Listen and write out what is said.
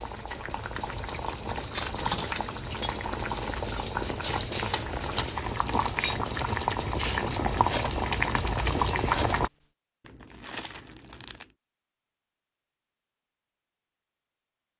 (no speech)